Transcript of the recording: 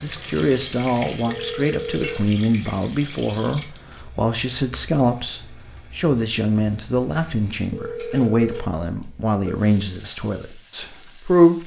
This curious doll walked straight up to the Queen and bowed before her, while she said, "Scollops, show this young man to the laughing chamber, and wait upon him while he arranges his toilet." "Approved!"